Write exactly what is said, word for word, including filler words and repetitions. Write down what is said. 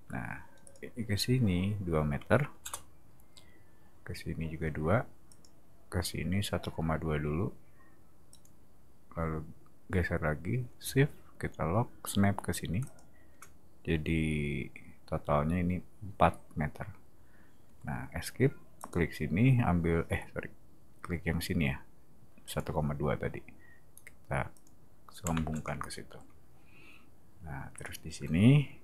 Nah, ke sini dua meter, ke sini juga dua, ke sini satu koma dua dulu, lalu geser lagi, shift, kita lock, snap ke sini, jadi totalnya ini empat meter. Nah, escape, klik sini, ambil eh sorry klik yang sini ya, satu koma dua tadi kita sambungkan ke situ. Nah, terus di sini